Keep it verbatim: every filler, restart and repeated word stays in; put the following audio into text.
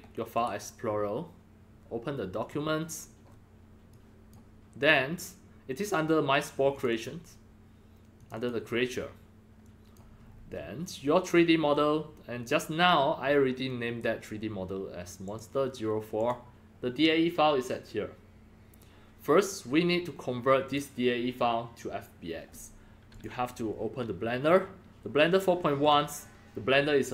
your File Explorer, open the documents. Then it is under My Spore Creations, under the Creature. Then your three D model, and just now I already named that three D model as Monster zero four. The D A E file is at here. First, we need to convert this D A E file to F B X. You have to open the Blender. The Blender four point one, the Blender is